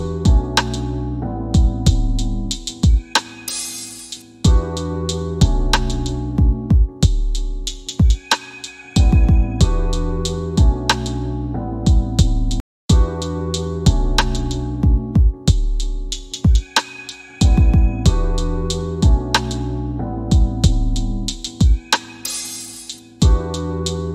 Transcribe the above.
(no speech)